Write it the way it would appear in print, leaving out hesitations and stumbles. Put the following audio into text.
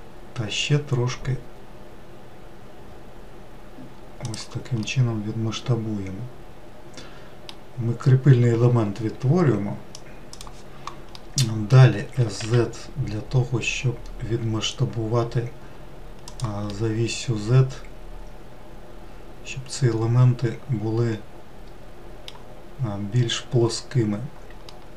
Та ще трошки ось таким чином відмасштабуємо. Ми кріпильний елемент відтворюємо. Далі SZ для того, щоб відмасштабувати за вісю Z, щоб ці елементи були більш плоскими.